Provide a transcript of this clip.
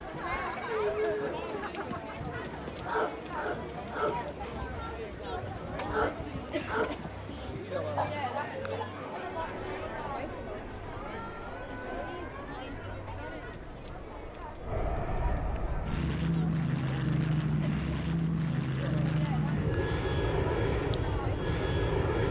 (no speech)